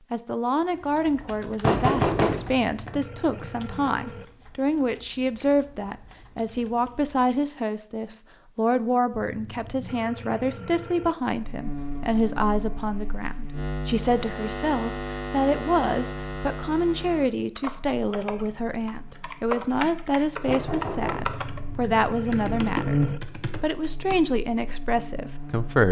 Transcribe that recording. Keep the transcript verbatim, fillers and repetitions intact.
as the lawn at gardencourt was a vast expanse, this took some time, during which she observed that, as he walked beside his hostess, lord warburton kept his hands rather stiffly behind him, and his eyes upon the ground. She said to herself that it was but common charity to stay a little with her aunt. It was not that his face was sad, for that was another matter, but it was strangely inexpressive. Come first.